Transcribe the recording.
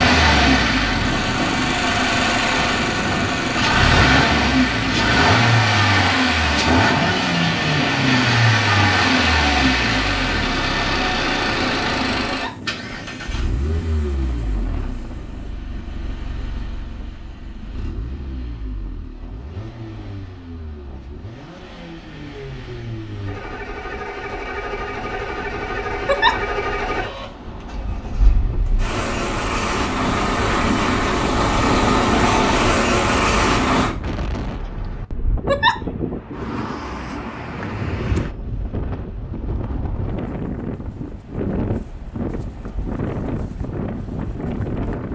(no speech)